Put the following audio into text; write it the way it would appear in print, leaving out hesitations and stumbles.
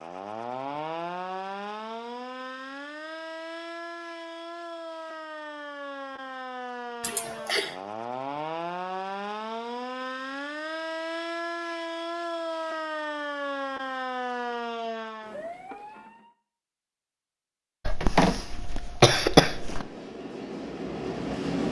(no speech)